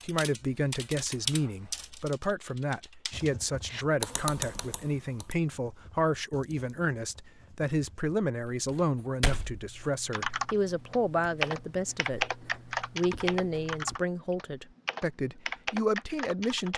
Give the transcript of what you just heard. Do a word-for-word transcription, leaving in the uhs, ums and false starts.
She might have begun to guess his meaning, but apart from that, she had such dread of contact with anything painful, harsh, or even earnest, that his preliminaries alone were enough to distress her. He was a poor bargain at the best of it. Weak in the knee and spring-haltered. You obtain admission